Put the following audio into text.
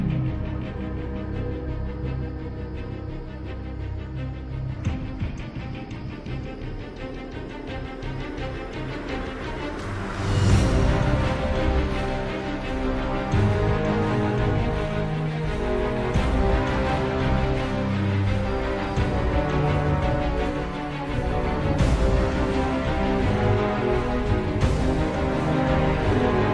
(no speech)